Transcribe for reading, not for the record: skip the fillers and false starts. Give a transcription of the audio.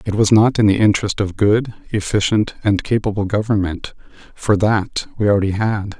It was not in the interest of good, efficient, and capable government, for that we already had.